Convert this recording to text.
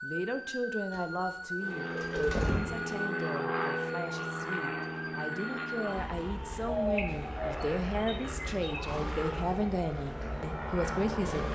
Little children I love to eat, their hands are tender, their flesh is sweet. I do not care, I eat so many, if their hair be straight or if they haven't any. He was greatly surprised